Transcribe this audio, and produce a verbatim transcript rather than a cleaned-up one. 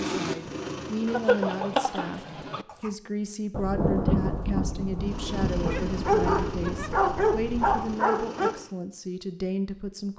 side, leaning on a knotted staff, his greasy, broad-brimmed hat casting a deep shadow over his grimy face, waiting for the noble Excellency to deign to put some